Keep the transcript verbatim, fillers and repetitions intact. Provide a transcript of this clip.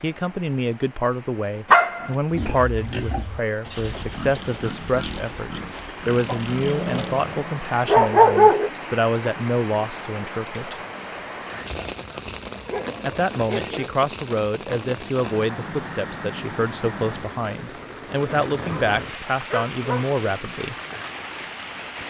He accompanied me a good part of the way, and when we parted with a prayer for the success of this fresh effort, there was a new and thoughtful compassion in him that I was at no loss to interpret. At that moment she crossed the road as if to avoid the footsteps that she heard so close behind, and without looking back passed on even more rapidly.